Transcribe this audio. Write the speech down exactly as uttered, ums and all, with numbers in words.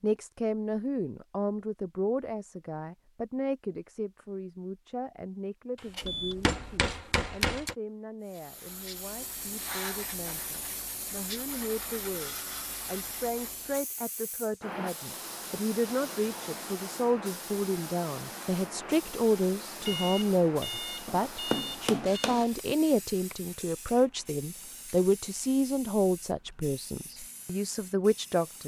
Next came Nahum, armed with a broad assegai, but naked except for his mucha and necklet of baboon teeth, and with them Nanea in her white deep-bordered mantle. Nahum heard the word, and sprang straight at the throat of Hadden, but he did not reach it, for the soldiers pulled him down. They had strict orders to harm no one, but, should they find any attempting to approach them, they were to seize and hold such persons. The use of the witch doctor